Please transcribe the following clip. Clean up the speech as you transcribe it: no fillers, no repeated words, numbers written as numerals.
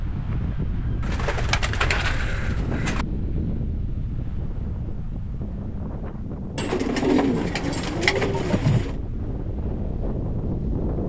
(no speech)